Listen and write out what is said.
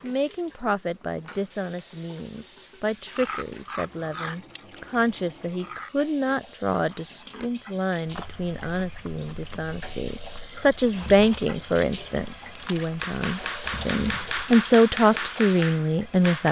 "Making profit by dishonest means, by trickery," said Levin, conscious that he could not draw a distinct line between honesty and dishonesty. "Such as banking, for instance," he went on, and so talked serenely and without